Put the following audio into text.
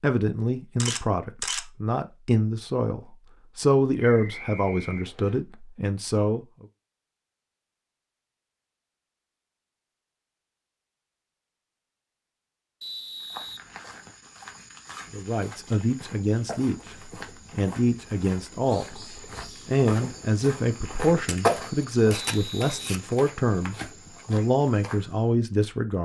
evidently in the product, not in the soil. So the Arabs have always understood it, and so the rights of each against each, and each against all. And, as if a proportion could exist with less than 4 terms, the lawmakers always disregard